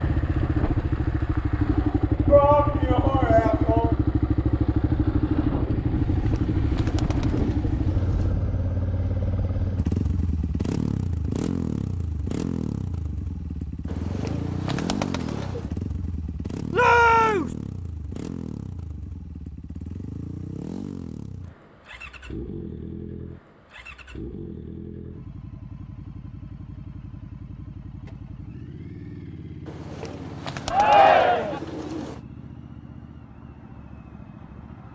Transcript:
From your apple. Loose!